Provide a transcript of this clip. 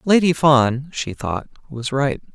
Lady Fawn, she thought, was right.